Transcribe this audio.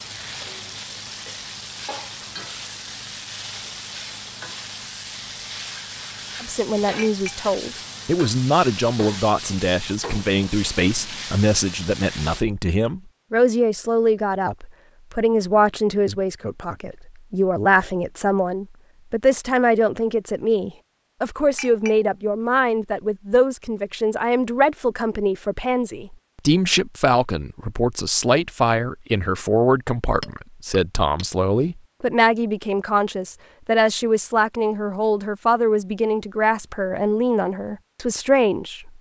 Absent when that news was told. It was not a jumble of dots and dashes conveying through space a message that meant nothing to him. Rosier slowly got up, putting his watch into his waistcoat pocket. You are laughing at someone, but this time I don't think it's at me. Of course you have made up your mind that with those convictions I am dreadful company for Pansy. Steamship Falcon reports a slight fire in her forward compartment, said Tom slowly. But Maggie became conscious that as she was slackening her hold, her father was beginning to grasp her and lean on her. It was strange.